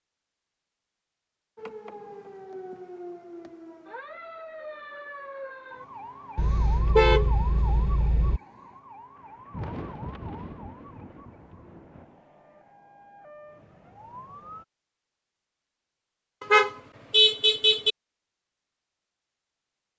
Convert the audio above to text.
(no speech)